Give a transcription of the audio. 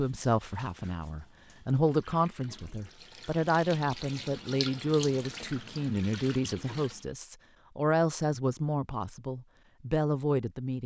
himself for half an hour and hold a conference with her, but it either happened that Lady Julia was too keen in her duties as a hostess, or else, as was more possible, Bell avoided the meeting.